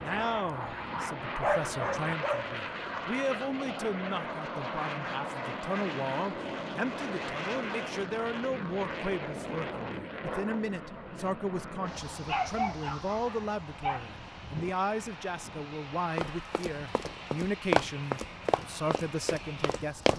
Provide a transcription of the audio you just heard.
Now, said the professor triumphantly, we have only to knock out the bottom half of the tunnel wall, empty the tunnel, and make sure there are no more Quabos lurking. Within a minute, Zarka was conscious of a trembling of all the laboratory, and the eyes of Jaska were wide with fear. Communication, Sarka II had guessed